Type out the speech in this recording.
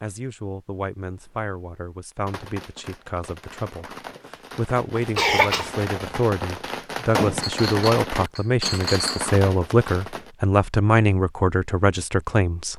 As usual, the white men's firewater was found to be the chief cause of the trouble. Without waiting for legislative authority, Douglas issued a royal proclamation against the sale of liquor and left a mining recorder to register claims.